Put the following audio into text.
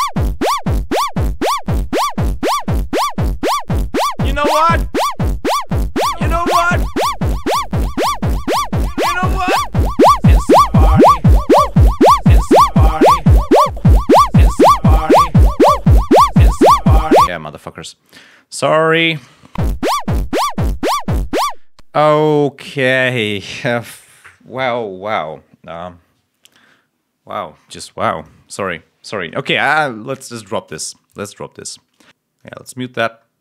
You know what? You know what? You know what? It's a party. It's a party. It's a party. It's a party. Yeah, motherfuckers. Sorry. Okay. Wow. Wow. Just wow. Sorry. Okay, let's just drop this. Yeah, let's mute that.